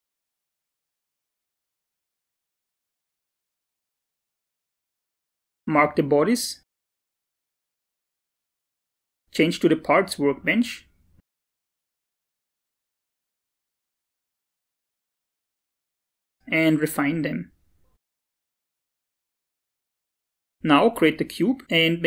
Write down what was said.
Mark the bodies. Change to the parts workbench. And refine them. Now create the cube and